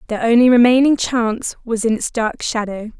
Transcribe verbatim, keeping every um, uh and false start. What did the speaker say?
The only remaining chance was in its dark shadow.